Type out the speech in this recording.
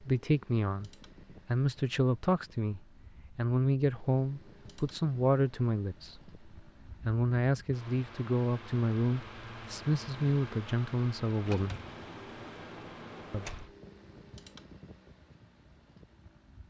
they take me on, and Mr. Chillip talks to me, and when we get home, puts some water to my lips, and when I ask his leave to go up to my room, dismisses me with the gentleness of a woman.